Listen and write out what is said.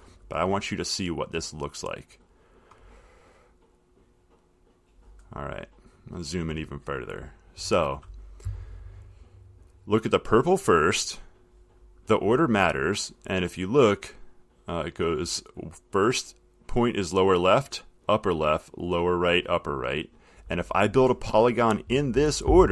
but I want you to see what this looks like. All right, I'll zoom in even further. So look at the purple first. The order matters, and if you look, it goes first point is lower left, upper left, lower right, upper right. And if I build a polygon in this order,